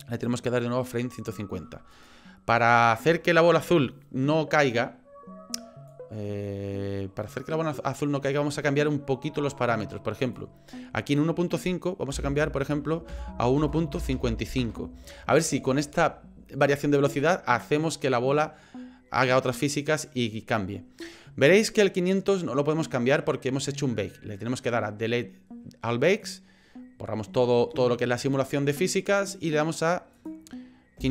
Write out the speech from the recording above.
Le tenemos que dar de nuevo frame 150. Para hacer que la bola azul no caiga... vamos a cambiar un poquito los parámetros. Por ejemplo, aquí en 1.5 vamos a cambiar, por ejemplo, a 1.55. A ver si con esta variación de velocidad hacemos que la bola haga otras físicas y cambie. Veréis que el 500 no lo podemos cambiar porque hemos hecho un bake. Le tenemos que dar a Delete All Bakes. Borramos todo lo que es la simulación de físicas y le damos a